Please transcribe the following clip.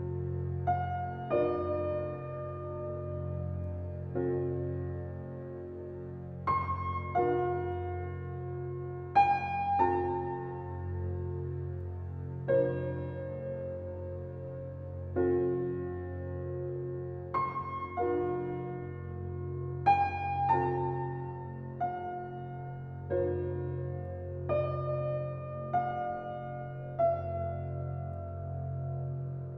(no speech)